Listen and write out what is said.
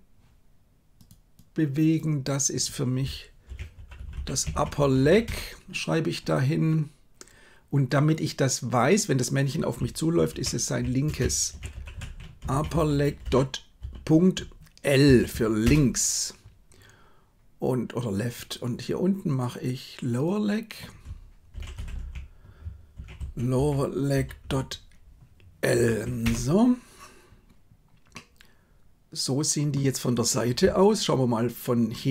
bewegen. Das ist für mich das Upper Leg, schreibe ich dahin. Und damit ich das weiß, wenn das Männchen auf mich zuläuft, ist es sein linkes Upper Leg Punkt L für links oder left. Und hier unten mache ich Lower Leg L. So sehen die jetzt von der Seite aus. Schauen wir mal von hier.